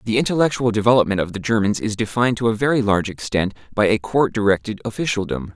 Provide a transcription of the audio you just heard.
The intellectual development of the Germans is defined to a very large extent by a court-directed officialdom.